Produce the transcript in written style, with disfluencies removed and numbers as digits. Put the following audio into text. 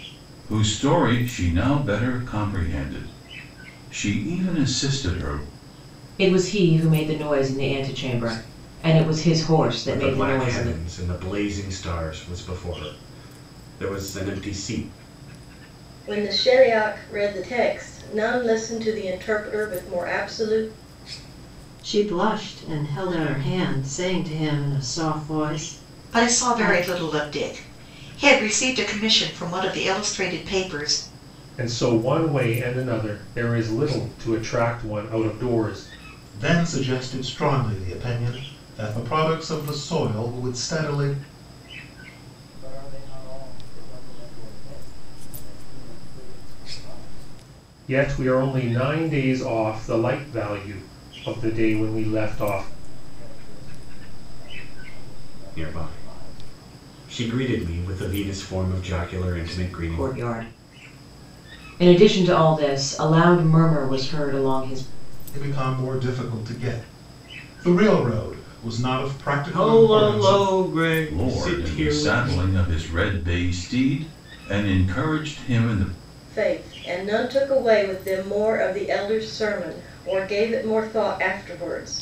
whose story she now better comprehended. She even assisted her. It was he who made the noise in the antechamber, and it was his horse that made the noise. The black heavens and the blazing stars was before her. There was an empty seat. When the Sheriach read the text, none listened to the interpreter with more absolute. She blushed and held out her hand, saying to him in a soft voice, "But I saw very little of Dick. He had received a commission from one of the illustrated papers." And so one way and another, there is little to attract one out of doors. Then suggested strongly the opinion that the products of the soil would steadily. Yet we are only 9 days off the light value of the day when we left off. Nearby. She greeted me with the Venus form of jocular intimate greeting. Courtyard. In addition to all this, a loud murmur was heard along his. It became more difficult to get. The railroad was not of practical importance. Hello, Greg. Lord in the saddling of his red bay steed, and encouraged him in the faith, and none took away with them more of the elder's sermon, or gave it more thought afterwards.